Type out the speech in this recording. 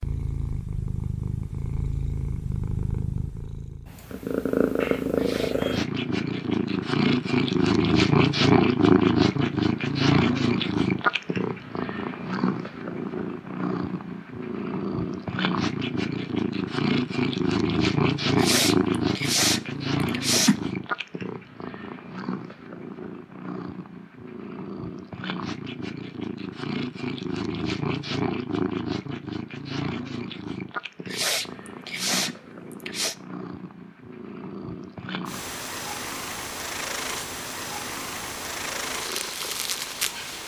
(no speech)